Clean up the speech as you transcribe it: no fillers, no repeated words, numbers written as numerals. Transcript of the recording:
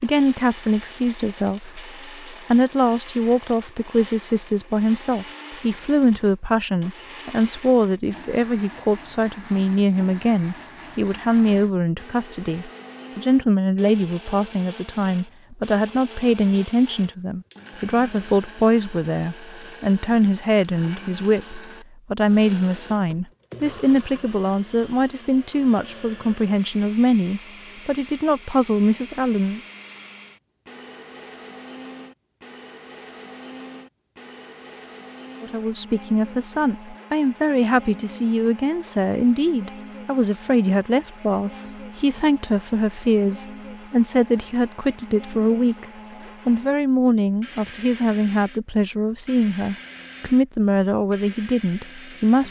Again Catherine excused herself, and at last he walked off to quiz his sisters by himself. He flew into a passion, and swore that if ever he caught sight of me near him again, he would hand me over into custody. A gentleman and lady were passing at the time, but I had not paid any attention to them. The driver thought boys were there, and turned his head and his whip, but I made him a sign. This inapplicable answer might have been too much for the comprehension of many, but it did not puzzle Mrs. Allen. I was speaking of her son. "I am very happy to see you again, sir, indeed. I was afraid you had left Bath." He thanked her for her fears, and said that he had quitted it for a week, on the very morning after his having had the pleasure of seeing her. Commit the murder, or whether he didn't, he must